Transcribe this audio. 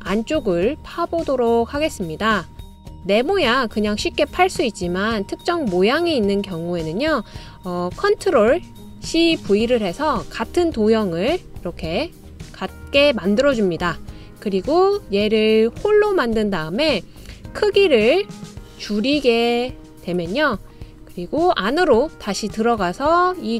안쪽을 파보도록 하겠습니다. 네모야 그냥 쉽게 팔 수 있지만 특정 모양이 있는 경우에는요, 컨트롤 CV를 해서 같은 도형을 이렇게 같게 만들어줍니다. 그리고 얘를 홀로 만든 다음에 크기를 줄이게 되면요, 그리고 안으로 다시 들어가서 이